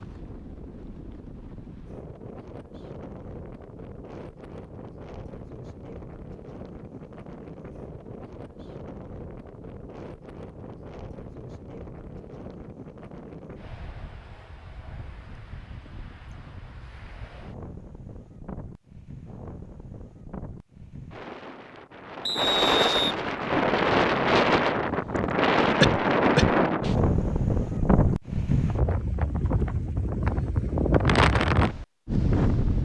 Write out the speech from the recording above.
(no speech)